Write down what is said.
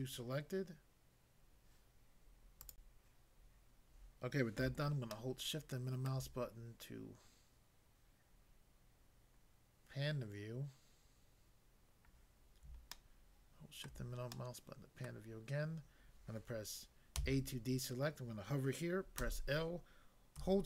selected. Okay, with that done, I'm going to hold Shift and middle mouse button to pan the view. Hold Shift and middle mouse button to pan the view again. I'm going to press A to deselect. I'm going to hover here, press L, hold